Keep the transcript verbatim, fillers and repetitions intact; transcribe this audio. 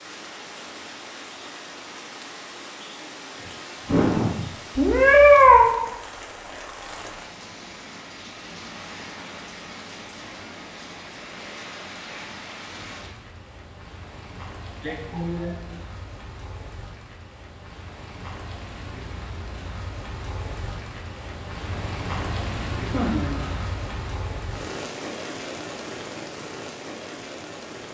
Hmm.